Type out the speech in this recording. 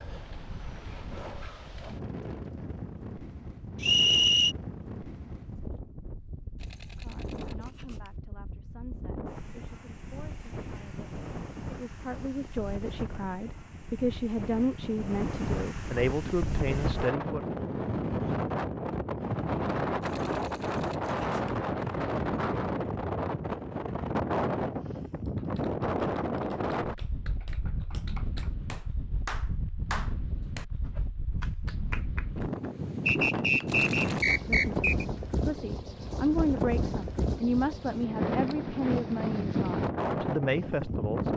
Car would not come back till after sunset, so she could afford to retire later. It was partly with joy that she cried, because she had done what she had meant to do, and able to obtain a steady foothold. Pussy, I'm going to break something, and you must let me have every penny of money you've got. To the May festival,